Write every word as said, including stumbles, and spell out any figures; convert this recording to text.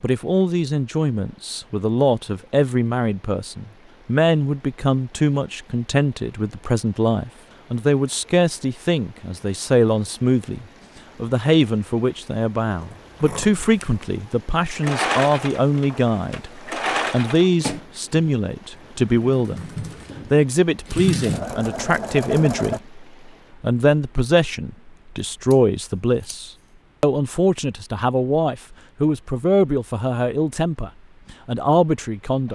But if all these enjoyments were the lot of every married person, men would become too much contented with the present life, and they would scarcely think, as they sail on smoothly, of the haven for which they are bound. But too frequently the passions are the only guide, and these stimulate to bewilder. They exhibit pleasing and attractive imagery, and then the possession destroys the bliss. So unfortunate as to have a wife who was proverbial for her, her ill temper and arbitrary conduct.